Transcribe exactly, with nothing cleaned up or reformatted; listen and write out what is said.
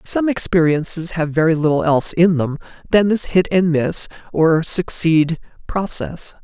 Some experiences have very little else in them than this hit and miss or succeed process.